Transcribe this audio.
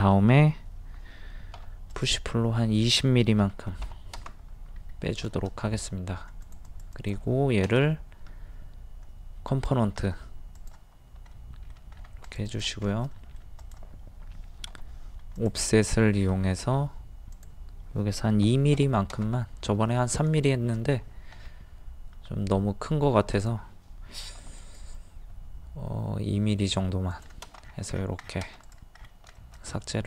다음에 푸시풀로 한 20mm만큼 빼주도록 하겠습니다. 그리고 얘를 컴포넌트 이렇게 해주시고요. 옵셋을 이용해서 여기서 한 2mm만큼만, 저번에 한 3mm 했는데 좀 너무 큰 것 같아서 2mm 정도만 해서 이렇게 삭제를